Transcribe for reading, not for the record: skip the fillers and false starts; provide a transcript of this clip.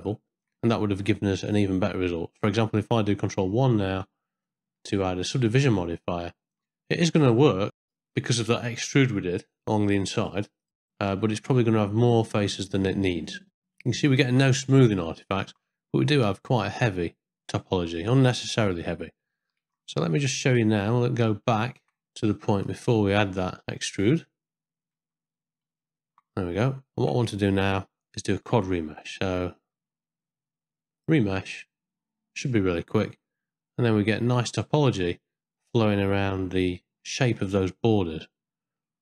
and that would have given us an even better result. For example, if I do Control-1 now to add a subdivision modifier, it is going to work because of that extrude we did along the inside, but it's probably going to have more faces than it needs. You can see we're getting no smoothing artifacts, but we do have quite a heavy topology, unnecessarily heavy. So let me just show you now. Let's go back to the point before we add that extrude. There we go. And what I want to do now is do a quad remesh. So remesh should be really quick, and then we get nice topology flowing around the shape of those borders.